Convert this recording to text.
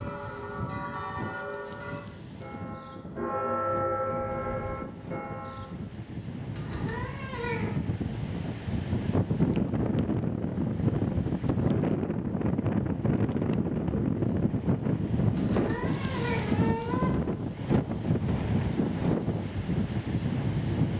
(no speech)